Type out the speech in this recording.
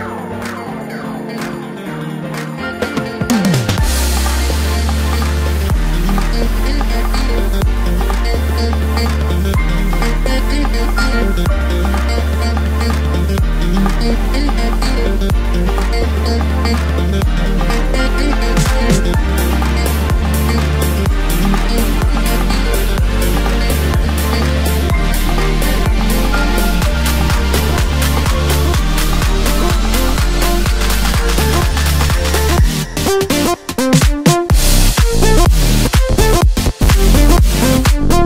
(no speech)